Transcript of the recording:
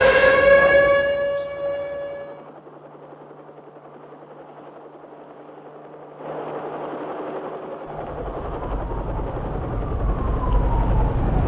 (no speech)